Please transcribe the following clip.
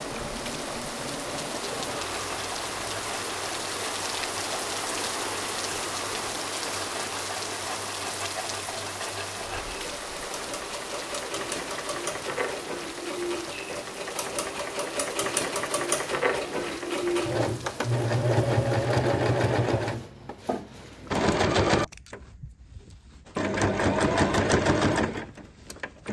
(no speech)